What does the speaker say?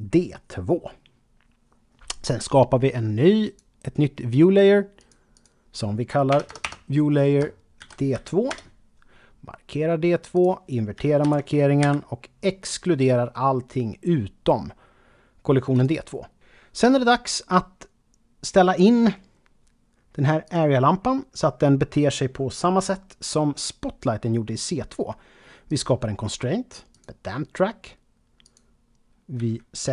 D2. Sen skapar vi ett nytt view layer som vi kallar view layer D2. Markerar D2, inverterar markeringen och exkluderar allting utom kollektionen D2. Sen är det dags att ställa in den här area-lampan så att den beter sig på samma sätt som spotlighten gjorde i C2. Vi skapar en constraint med damp track. Vi